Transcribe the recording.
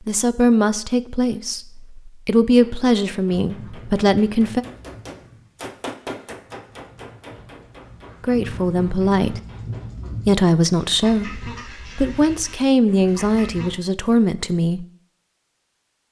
The supper must take place. It will be a pleasure for me, but let me confess, grateful than polite. Yet I was not sure. But whence came the anxiety which was a torment to me?